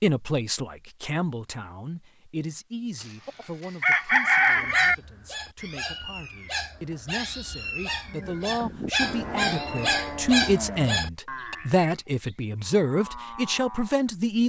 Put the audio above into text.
In a place like Campbelltown, it is easy for one of the principal inhabitants to make a party. It is necessary that the law should be adequate to its end, that, if it be observed, it shall prevent the evil